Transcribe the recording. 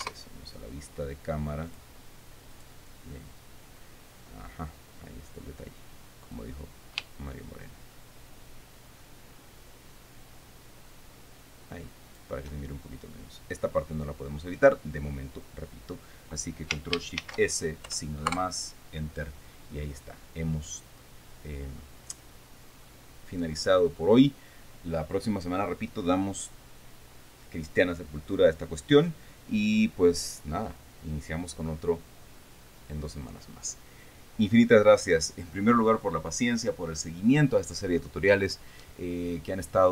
Vamos a la vista de cámara. Bien. Ajá, ahí está el detalle, como dijo Mario Moreno. Ahí, para que se mire un poquito menos. Esta parte no la podemos editar de momento, repito. Así que Control Shift S, signo de más, Enter, y ahí está. Hemos finalizado por hoy. La próxima semana, repito, damos cristiana sepultura a esta cuestión. Y pues nada, iniciamos con otro en 2 semanas más. Infinitas gracias en primer lugar por la paciencia, por el seguimiento a esta serie de tutoriales que han estado